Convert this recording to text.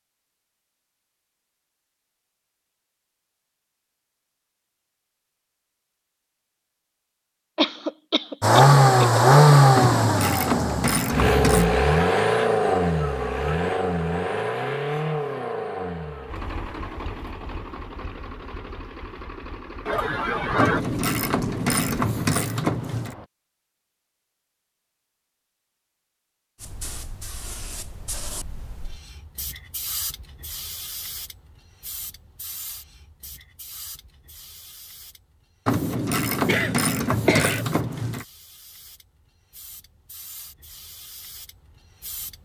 (no speech)